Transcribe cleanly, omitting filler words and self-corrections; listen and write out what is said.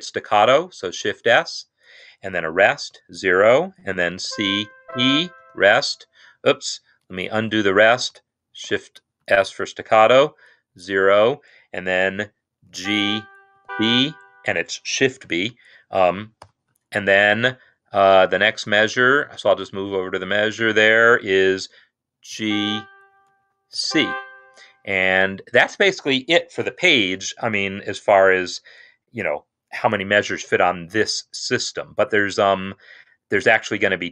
staccato, so Shift S, and then a rest, 0, and then C, E, rest. Oops, let me undo the rest, Shift S for staccato, 0, and then G, B, and it's Shift B. And then the next measure, so I'll just move over to the measure there, is G, C. And that's basically it for the page. I mean, as far as, you know, how many measures fit on this system. But there's actually going to be